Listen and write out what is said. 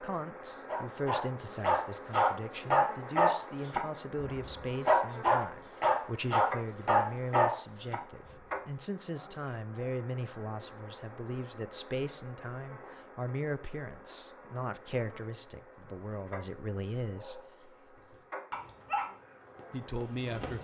Kant, who first emphasized this contradiction, deduced the impossibility of space and time, which he declared to be merely subjective. And since his time, very many philosophers have believed that space and time are mere appearance, not characteristic of the world as it really is. He told me after